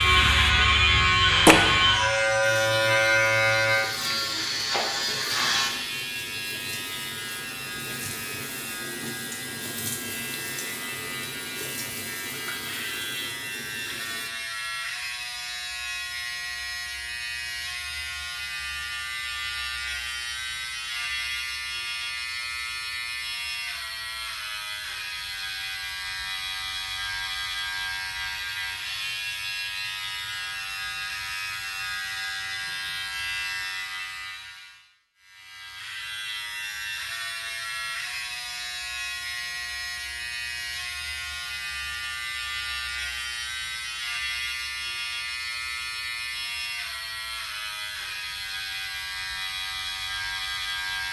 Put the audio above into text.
(no speech)